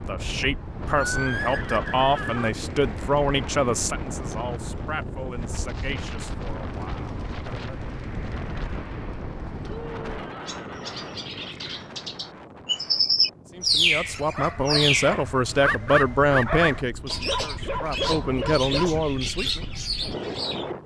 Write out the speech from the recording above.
The sheep person helped her off, and they stood throwing each other's sentences all spratful and sagacious for a while. Seems to me I'd swap my pony and saddle for a stack of buttered brown pancakes with some first crop open kettle New Orleans sweetener.